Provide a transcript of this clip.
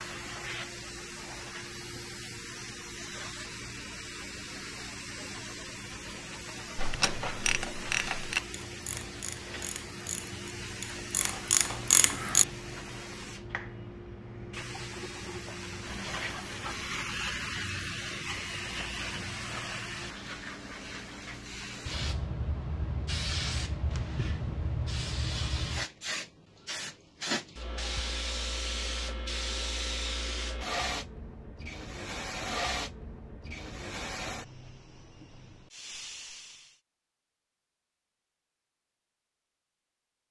(no speech)